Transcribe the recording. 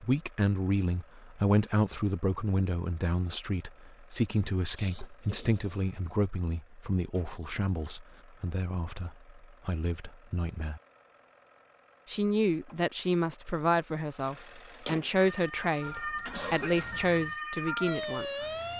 Weak and reeling, I went out through the broken window and down the street, seeking to escape, instinctively and gropingly, from the awful shambles, and thereafter I lived nightmare. She knew that she must provide for herself, and chose her trade, at least chose to begin it once.